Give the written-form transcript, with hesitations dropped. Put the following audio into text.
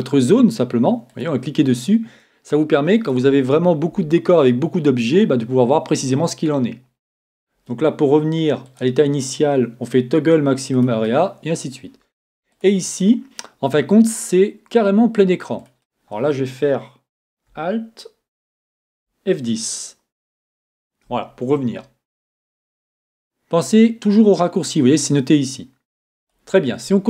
votre zone simplement. Vous voyez, on va cliquer dessus. Ça vous permet, quand vous avez vraiment beaucoup de décors avec beaucoup d'objets, de pouvoir voir précisément ce qu'il en est. Donc là, pour revenir à l'état initial, on fait toggle maximum area et ainsi de suite. Et ici, en fin de compte, c'est carrément plein écran. Alors là, je vais faire Alt F10. Voilà, pour revenir. Pensez toujours au raccourci, vous voyez, c'est noté ici. Très bien, si on